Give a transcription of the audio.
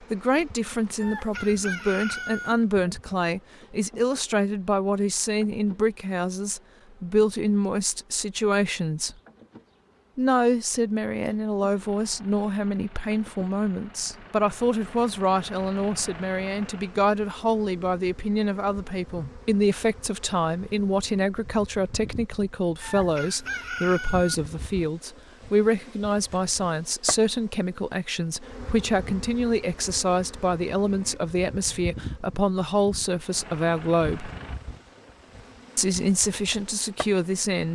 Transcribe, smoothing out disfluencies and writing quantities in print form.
The great difference in the properties of burnt and unburnt clay is illustrated by what is seen in brick houses built in moist situations. "No," said Marianne in a low voice, "nor how many painful moments." "But I thought it was right, Eleanor," said Marianne, "to be guided wholly by the opinion of other people. In the effects of time, in what in agriculture are technically called fallows, the repose of the fields, we recognise by science certain chemical actions which are continually exercised by the elements of the atmosphere upon the whole surface of our globe. It is insufficient to secure this end